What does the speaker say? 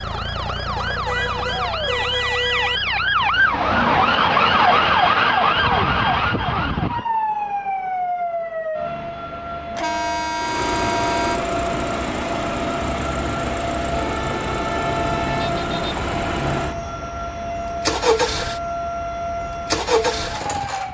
(no speech)